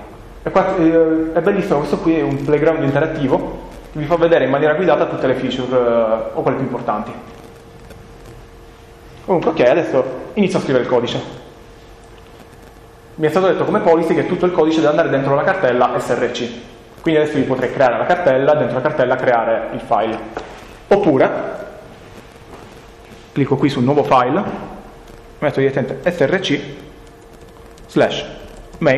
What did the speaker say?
È bellissimo, questo qui è un playground interattivo che vi fa vedere in maniera guidata tutte le feature o quelle più importanti. Comunque, ok, adesso inizio a scrivere il codice. Mi è stato detto come policy che tutto il codice deve andare dentro la cartella SRC. Quindi adesso io potrei creare la cartella, dentro la cartella creare il file. Oppure, clicco qui sul nuovo file, metto direttamente src/main